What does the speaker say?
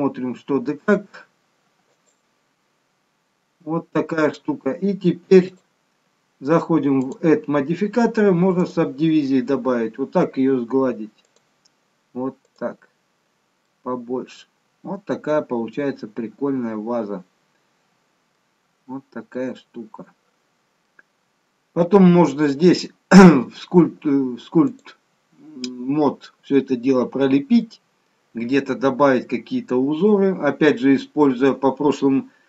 Смотрим, что да как. Вот такая штука. И теперь заходим в Add модификаторы. Можно сабдивизии добавить. Вот так ее сгладить. Вот так. Побольше. Вот такая получается прикольная ваза. Вот такая штука. Потом можно здесь в скульпт мод все это дело пролепить. Где-то добавить какие-то узоры. Опять же, используя по прошлым